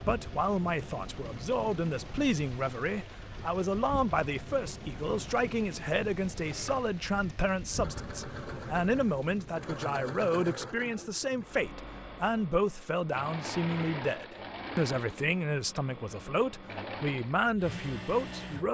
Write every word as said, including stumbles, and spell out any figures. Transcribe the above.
But while my thoughts were absorbed in this pleasing reverie, I was alarmed by the first eagle striking its head against a solid transparent substance, and in a moment that which I rode experienced the same fate, and both fell down seemingly dead. As everything in his stomach was afloat, we manned a few boats,